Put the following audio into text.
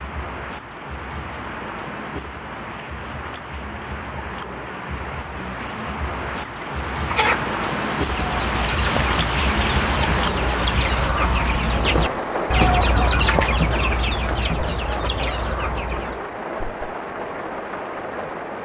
(no speech)